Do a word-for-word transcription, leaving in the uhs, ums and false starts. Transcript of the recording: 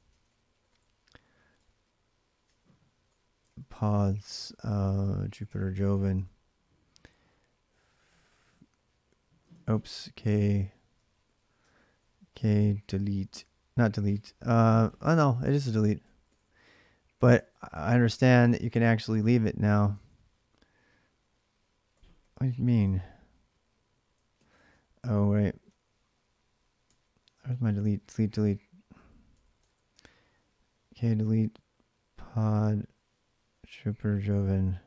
Pods, uh, Jupiter, Jovian. Oops, K. K, delete. Not delete. Uh, oh no, it is a delete. But I understand that you can actually leave it now. What do you mean? Oh, wait. Where's my delete? Delete, delete. Okay, delete. Pod. Jupiter, Jovian.